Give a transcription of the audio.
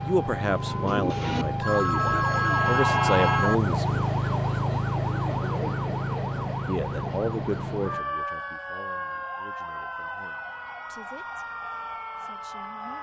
You will perhaps smile at me if I tell you that, ever since I have known this man, the idea that all the good fortune which has befallen me originated from him. "'Tis it," said she.